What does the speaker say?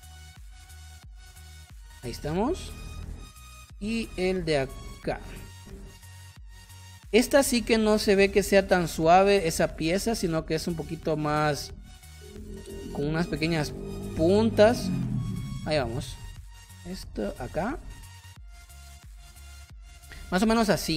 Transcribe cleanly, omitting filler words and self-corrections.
Ahí estamos. Y el de acá. Esta sí que no se ve que sea tan suave esa pieza, sino que es un poquito más con unas pequeñas puntas. Ahí vamos. Esto acá. Más o menos así.